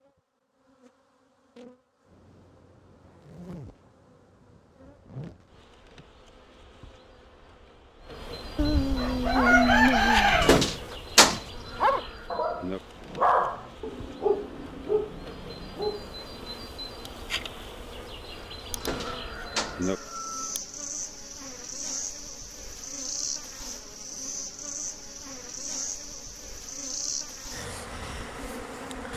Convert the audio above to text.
Nope. Nope.